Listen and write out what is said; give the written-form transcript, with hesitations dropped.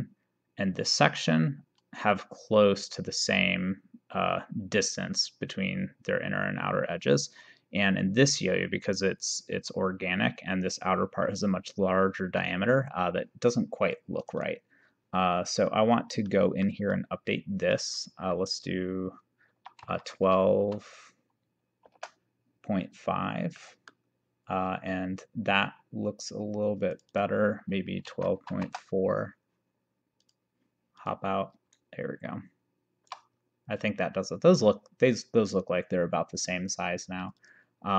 and this section have close to the same distance between their inner and outer edges. And in this yo-yo, because it's organic and this outer part has a much larger diameter, that doesn't quite look right. So I want to go in here and update this. Let's do 12.5, and that looks a little bit better. Maybe 12.4. Hop out. There we go. I think that does it. Those look like they're about the same size now.